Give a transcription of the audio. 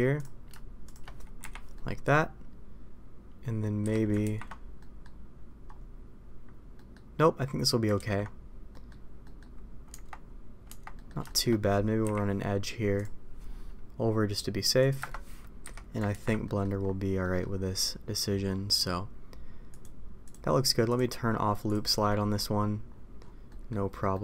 here, like that, and then maybe, nope, I think this will be okay. Not too bad. Maybe we'll run an edge here over just to be safe, and I think Blender will be alright with this decision. So that looks good. Let me turn off loop slide on this one. No problem.